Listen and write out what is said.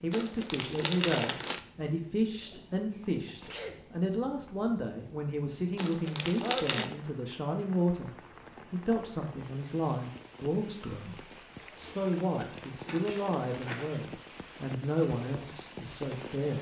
He went to fish every day, and he fished and fished, and at last one day, when he was sitting looking deep down into the shining water, he felt something on his line dwarf's glow, so white 'tis still alive and well, and no one else is so fair.